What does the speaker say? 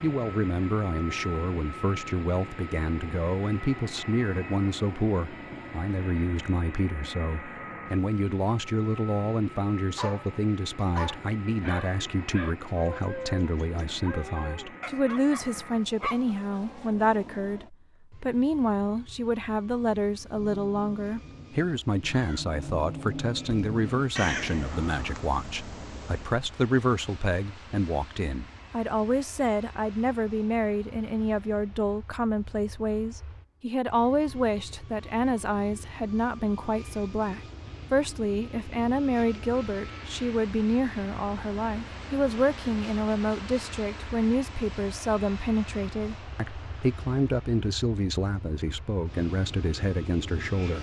You well remember, I am sure, when first your wealth began to go, and people sneered at one so poor. I never used my Peter so. And when you'd lost your little all and found yourself a thing despised, I need not ask you to recall how tenderly I sympathized. She would lose his friendship anyhow, when that occurred. But meanwhile, she would have the letters a little longer. Here's my chance, I thought, for testing the reverse action of the magic watch. I pressed the reversal peg and walked in. I'd always said I'd never be married in any of your dull, commonplace ways. He had always wished that Anna's eyes had not been quite so black. Firstly, if Anna married Gilbert, she would be near her all her life. He was working in a remote district where newspapers seldom penetrated. He climbed up into Sylvie's lap as he spoke and rested his head against her shoulder.